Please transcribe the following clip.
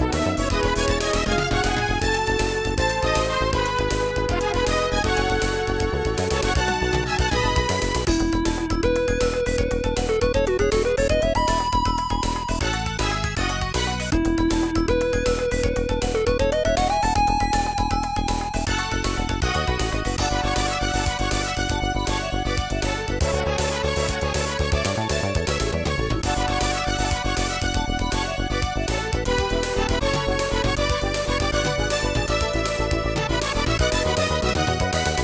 (no speech)